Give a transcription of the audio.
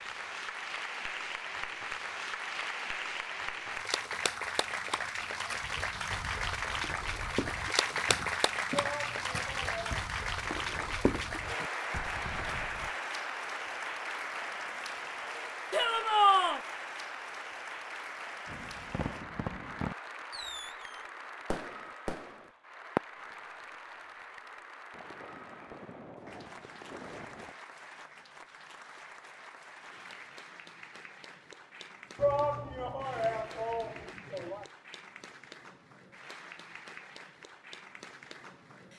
(no speech)